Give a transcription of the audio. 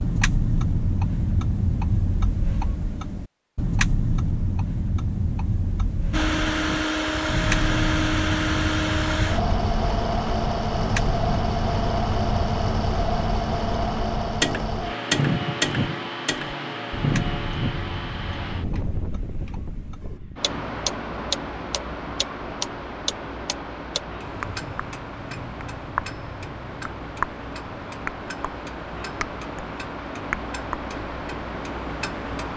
(no speech)